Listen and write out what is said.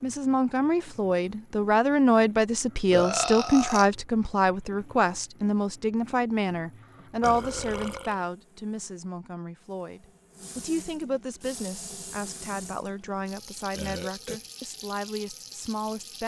Mrs. Montgomery Floyd, though rather annoyed by this appeal, still contrived to comply with the request in the most dignified manner, and all the servants bowed to Mrs. Montgomery Floyd. "What do you think about this business?" asked Tad Butler, drawing up beside Ned Rector. "The liveliest, smallest,